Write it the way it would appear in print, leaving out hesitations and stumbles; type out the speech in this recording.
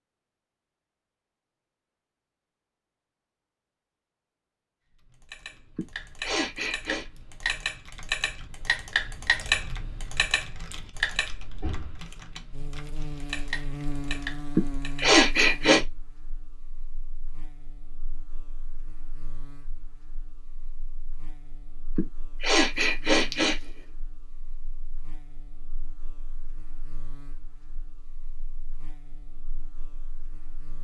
(no speech)